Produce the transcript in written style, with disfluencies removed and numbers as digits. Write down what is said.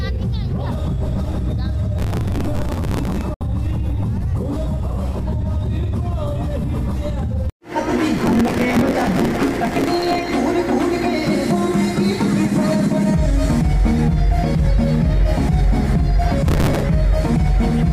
(no speech)